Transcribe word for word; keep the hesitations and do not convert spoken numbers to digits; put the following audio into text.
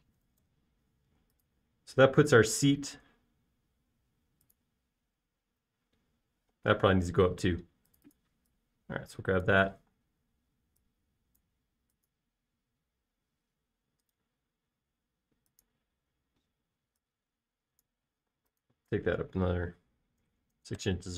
So that puts our seat, that probably needs to go up too. All right, so we'll grab that. Take that up another six inches